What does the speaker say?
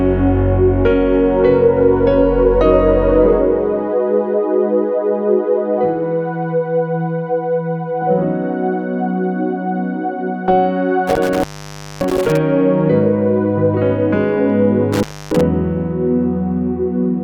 (no speech)